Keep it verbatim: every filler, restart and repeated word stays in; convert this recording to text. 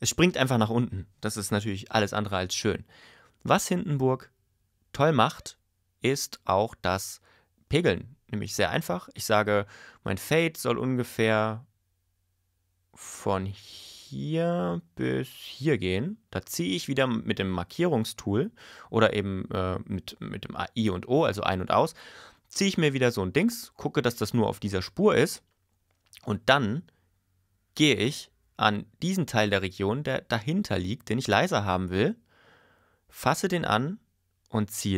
Es springt einfach nach unten. Das ist natürlich alles andere als schön. Was Hindenburg toll macht, ist auch das Pegeln. Nämlich sehr einfach. Ich sage, mein Fade soll ungefähr von hier bis hier gehen. Da ziehe ich wieder mit dem Markierungstool oder eben äh, mit, mit dem I und O, also ein und aus, ziehe ich mir wieder so ein Dings, gucke, dass das nur auf dieser Spur ist und dann gehe ich an diesen Teil der Region, der dahinter liegt, den ich leiser haben will, fasse den an und ziehe